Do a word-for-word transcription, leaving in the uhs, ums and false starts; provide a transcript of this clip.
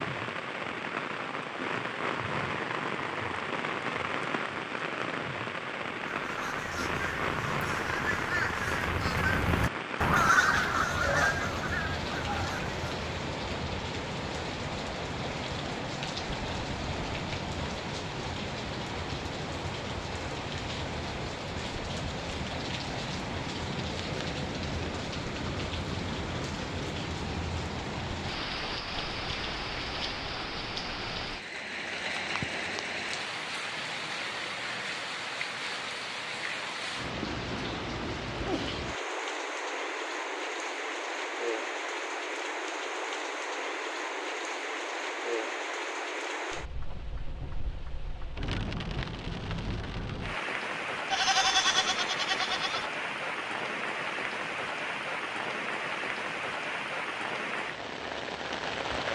(no speech)